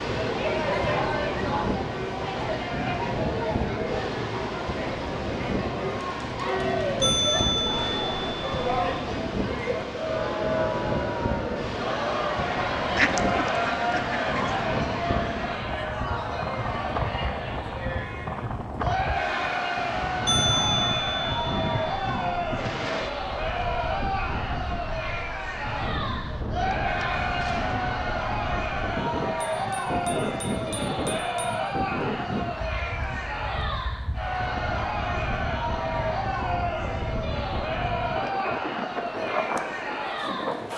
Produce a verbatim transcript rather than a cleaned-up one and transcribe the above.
(no speech)